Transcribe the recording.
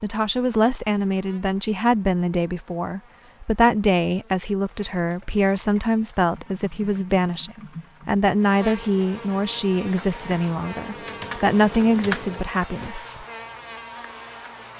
Natasha was less animated than she had been the day before, but that day, as he looked at her, Pierre sometimes felt as if he was vanishing, and that neither he nor she existed any longer, that nothing existed but happiness.